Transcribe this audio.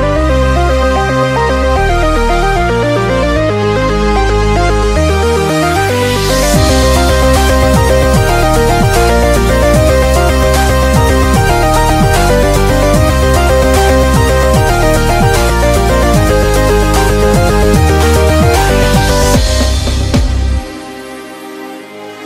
(no speech)